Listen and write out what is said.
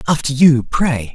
After you, pray.